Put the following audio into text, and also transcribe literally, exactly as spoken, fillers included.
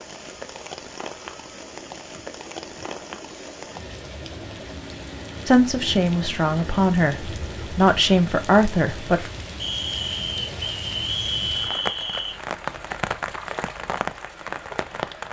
A sense of shame was strong upon her. Not shame for Arthur, but for